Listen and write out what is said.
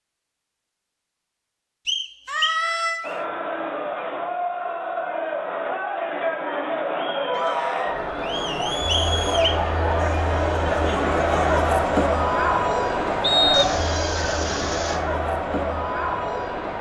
(no speech)